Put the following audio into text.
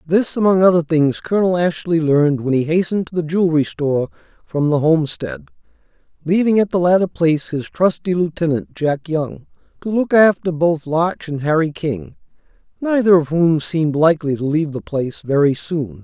This, among other things, Colonel Ashley learned when he hastened to the jewelry store from the homestead, leaving at the latter place his trusty lieutenant, Jack Young, to look after both Larch and Harry King, neither of whom seemed likely to leave the place very soon.